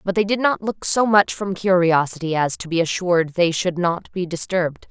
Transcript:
but they did not look so much from curiosity as to be assured they should not be disturbed.